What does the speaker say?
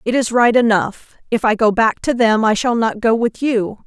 It is right enough. If I go back to them, I shall not go with you.